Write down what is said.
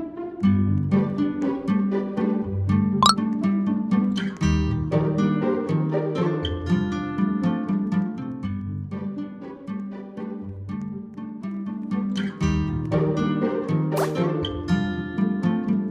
(no speech)